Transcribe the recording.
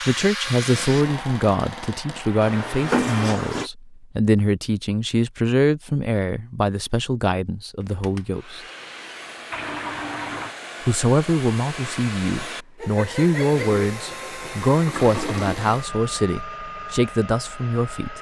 The Church has authority from God to teach regarding faith and morals, and in her teaching she is preserved from error by the special guidance of the Holy Ghost. Whosoever will not receive you, nor hear your words, going forth from that house or city, shake the dust from your feet.